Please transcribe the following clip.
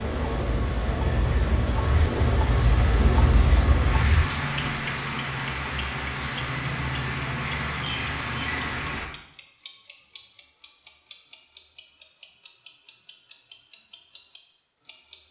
(no speech)